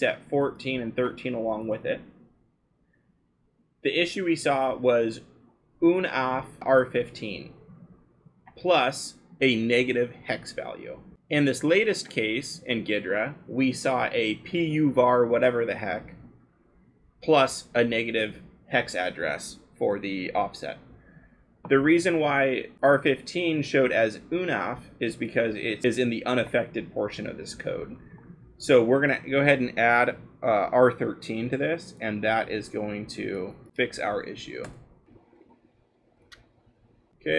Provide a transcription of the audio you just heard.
set 14 and 13 along with it. The issue we saw was un off R15 plus a negative hex value. In this latest case in Ghidra, we saw a PU var whatever the heck plus a negative hex address for the offset. The reason why R15 showed as UNAF is because it is in the unaffected portion of this code. So we're going to go ahead and add R13 to this, and that is going to fix our issue.